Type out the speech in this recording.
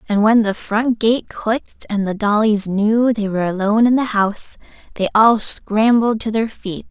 And when the front gate clicked and the dollies knew they were alone in the house, they all scrambled to their feet.